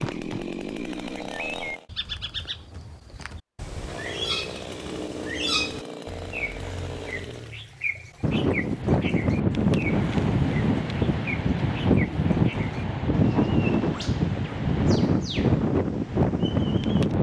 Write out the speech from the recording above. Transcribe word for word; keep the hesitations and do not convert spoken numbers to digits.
(no speech)